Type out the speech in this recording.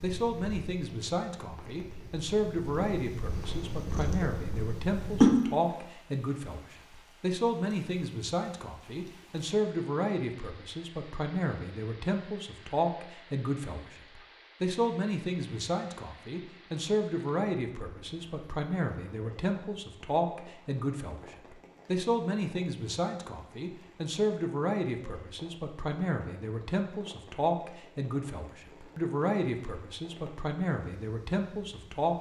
They sold many things besides coffee and served a variety of purposes, but primarily they were temples of talk and good fellowship. They sold many things besides coffee and served a variety of purposes, but primarily they were temples of talk and good fellowship. They sold many things besides coffee and served a variety of purposes, but primarily they were temples of talk and good fellowship. They sold many things besides coffee and served a variety of purposes, but primarily they were temples of talk and good fellowship. A variety of purposes, but primarily they were temples of talk